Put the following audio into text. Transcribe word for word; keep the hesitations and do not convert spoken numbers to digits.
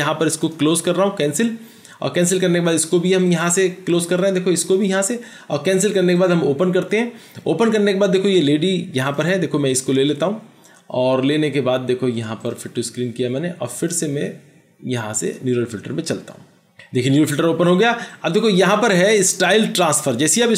यहाँ पर इसको क्लोज कर रहा हूँ, कैंसिल, और कैंसिल करने के बाद इसको भी हम यहाँ से क्लोज कर रहे हैं, देखो इसको भी यहाँ से, और कैंसिल करने के बाद हम ओपन करते हैं। ओपन करने के बाद देखो ये लेडी यहाँ पर है, देखो मैं इसको ले लेता हूँ, और लेने के बाद देखो यहाँ पर फिट टू स्क्रीन किया मैंने, और फिर से मैं यहाँ से न्यूरल फिल्टर में चलता हूँ। देखिए न्यूरल फिल्टर ओपन हो गया। अब देखो यहाँ पर है स्टाइल ट्रांसफर, जैसे आप